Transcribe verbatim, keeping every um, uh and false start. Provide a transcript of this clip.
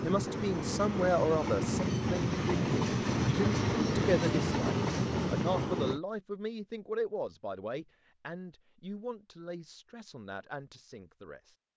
There must have been somewhere or other something you didn't put together this night. I can't for the life of me think what it was, by the way, and you want to lay stress on that and to sink the rest.